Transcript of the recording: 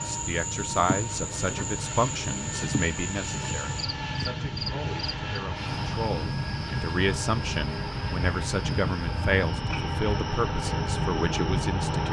the exercise of such of its functions as may be necessary, subject always to their own control, and to reassumption whenever such government fails to fulfill the purposes for which it was instituted.